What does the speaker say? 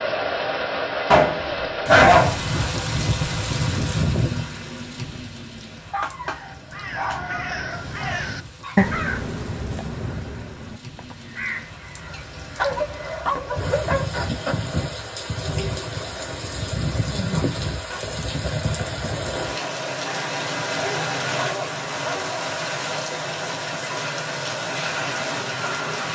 (no speech)